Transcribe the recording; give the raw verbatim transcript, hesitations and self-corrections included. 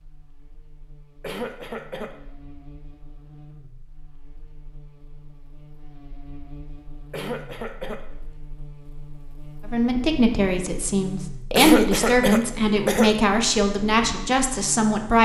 Government dignitaries, it seems, and the disturbance, and it would make our shield of national justice somewhat bright.